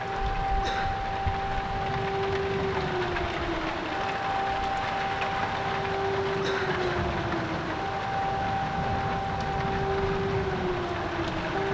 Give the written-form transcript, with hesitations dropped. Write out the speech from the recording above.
(no speech)